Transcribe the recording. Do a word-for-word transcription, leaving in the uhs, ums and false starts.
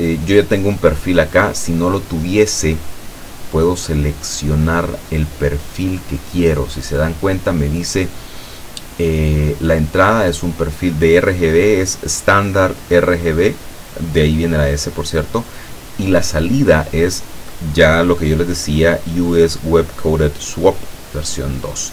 eh, yo ya tengo un perfil acá. Si no lo tuviese, puedo seleccionar el perfil que quiero. Si se dan cuenta, me dice eh, la entrada es un perfil de R G B, es estándar R G B, de ahí viene la S, por cierto, y la salida es ya lo que yo les decía, U S Web Coded Swap versión dos.